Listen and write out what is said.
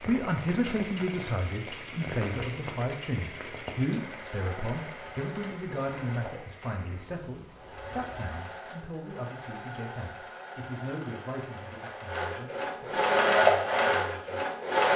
We unhesitatingly decided in favour of the 5 Finns, who, thereupon, evidently regarding the matter as finally settled, sat down and told the other 2 to get out. It was no good writing to the acting manager.